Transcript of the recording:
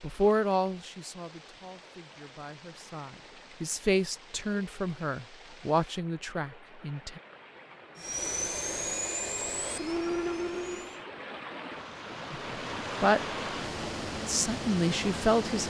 Before it all, she saw the tall figure by her side, his face turned from her, watching the track intently. But suddenly she felt his